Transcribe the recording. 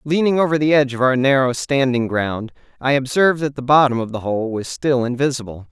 Leaning over the edge of our narrow standing ground, I observed that the bottom of the hole was still invisible.